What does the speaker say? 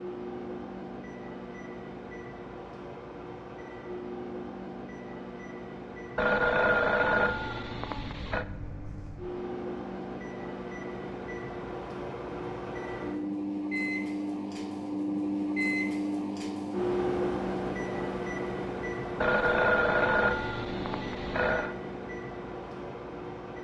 (no speech)